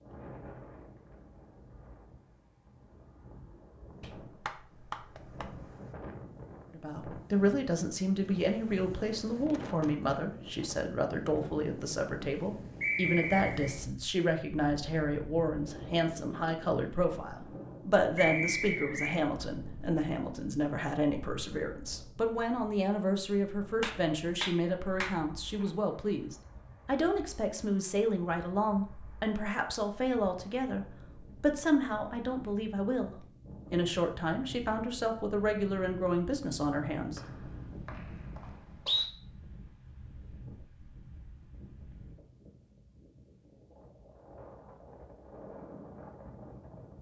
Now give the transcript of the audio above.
There really doesn't seem to be any real place in the world for me, Mother, she said, rather dolefully at the supper table. Even at that distance, she recognized Harriet Warren's handsome, high-colored profile. But then the speaker was a Hamilton, and the Hamiltons never had any perseverance. But when, on the anniversary of her first venture, she made up her accounts, she was well pleased. I don't expect smooth sailing right along, and perhaps I'll fail altogether, but somehow I don't believe I will. In a short time, she found herself with a regular and growing business on her hands.